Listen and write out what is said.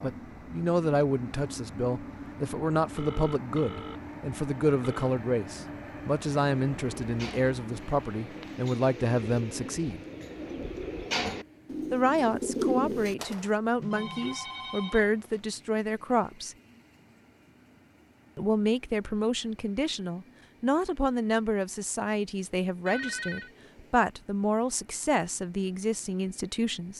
But you know that I wouldn't touch this bill if it were not for the public good, and for the good of the colored race, much as I am interested in the heirs of this property and would like to have them succeed. The ryots cooperate to drum out monkeys or birds that destroy their crops. It will make their promotion conditional, not upon the number of societies they have registered, but the moral success of the existing institutions.